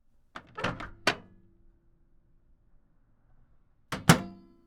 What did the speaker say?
(no speech)